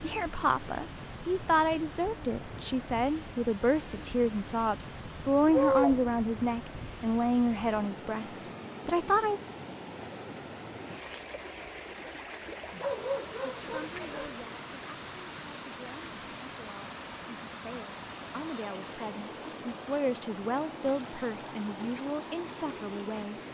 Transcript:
"Dear papa, you thought I deserved it," she said, with a burst of tears and sobs, throwing her arms around his neck and laying her head on his breast. "But I thought His shrunken little yacht was actually tied to ground, after all, and he sailed. Armadale was present, and flourished his well-filled purse in his usual insufferable way.